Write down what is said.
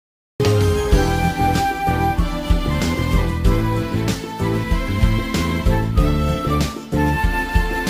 (no speech)